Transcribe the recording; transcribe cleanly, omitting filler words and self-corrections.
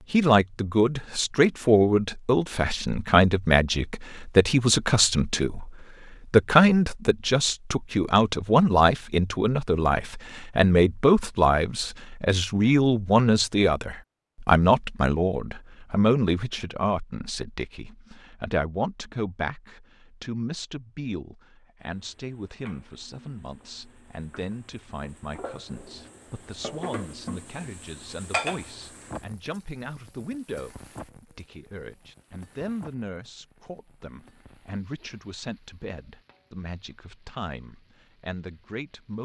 He liked the good, straightforward, old-fashioned kind of magic that he was accustomed to. The kind that just took you out of one life into another life, and made both lives as real one as the other. "I'm not, my lord. I'm only Richard Arden," said Dickie, "and I want to go back to Mr. Beale and stay with him for 7 months, and then to find my cousins. But the swans and the carriages and the voice, and jumping out of the window," Dickie urged. And then the nurse caught them, and Richard was sent to bed. The magic of time, and the great